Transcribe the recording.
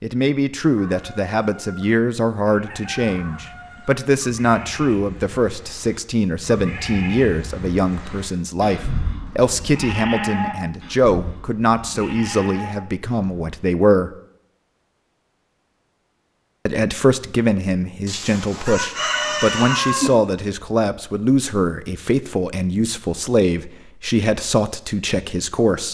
It may be true that the habits of years are hard to change, but this is not true of the first 16 or 17 years of a young person's life, else Kitty Hamilton and Joe could not so easily have become what they were. It had first given him his gentle push, but when she saw that his collapse would lose her a faithful and useful slave, she had sought to check his course.